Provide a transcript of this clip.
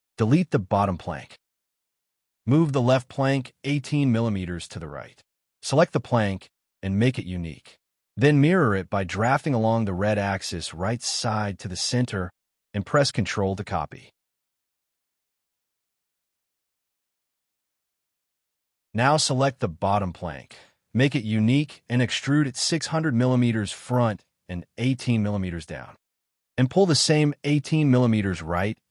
Delete the bottom plank. Move the left plank 18 mm to the right. Select the plank and make it unique. Then mirror it by drafting along the red axis right side to the center and press Ctrl to copy. Now select the bottom plank. Make it unique and extrude it 600 mm front and 18 mm down. And pull the same 18 mm right